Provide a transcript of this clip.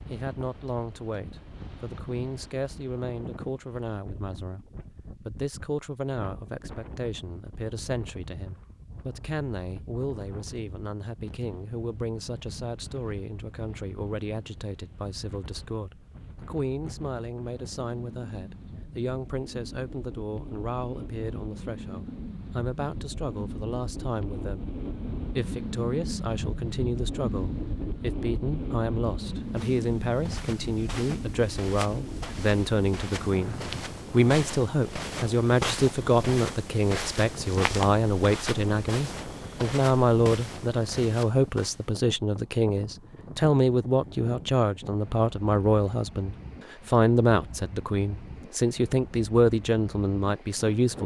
He had not long to wait, for the Queen scarcely remained a quarter of an hour with Mazarin. But this quarter of an hour of expectation appeared a century to him. But can they, will they receive an unhappy king who will bring such a sad story into a country already agitated by civil discord? The Queen, smiling, made a sign with her head. The young princess opened the door, and Raoul appeared on the threshold. "I'm about to struggle for the last time with them. If victorious, I shall continue the struggle. If beaten, I am lost. And he is in Paris?" continued he, addressing Raoul, then turning to the Queen. "We may still hope. Has your Majesty forgotten that the King expects your reply and awaits it in agony? And now, my lord, that I see how hopeless the position of the King is, tell me with what you are charged on the part of my royal husband." "Find them out," said the Queen. "Since you think these worthy gentlemen might be so useful